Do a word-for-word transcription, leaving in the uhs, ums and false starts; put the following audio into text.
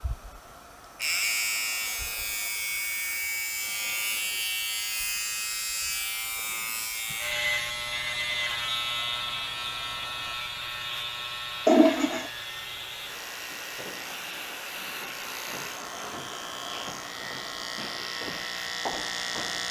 (no speech)